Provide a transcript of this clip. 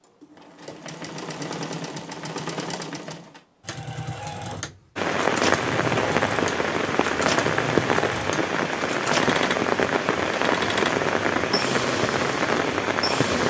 (no speech)